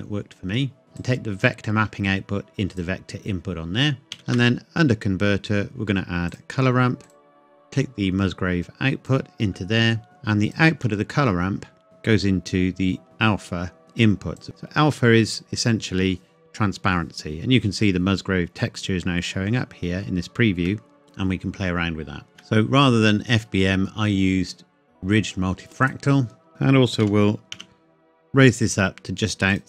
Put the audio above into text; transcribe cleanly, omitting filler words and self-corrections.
that worked for me. And take the vector mapping output into the vector input on there. And then under converter, we're going to add a color ramp. Take the Musgrave output into there, and the output of the color ramp goes into the alpha input. So alpha is essentially transparency, and you can see the Musgrave texture is now showing up here in this preview, and we can play around with that. So rather than FBM, I used ridged multifractal, and also we'll raise this up to just out